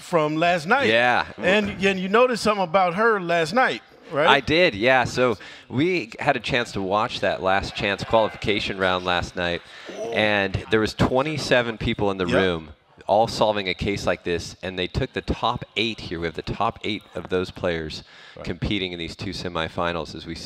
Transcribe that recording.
from last night. Yeah. And you noticed something about her last night, right? I did, yeah. So we had a chance to watch that last chance qualification round last night, and there was 27 people in the room all solving a case like this, and they took the top 8 here. We have the top 8 of those players competing in these 2 semifinals as we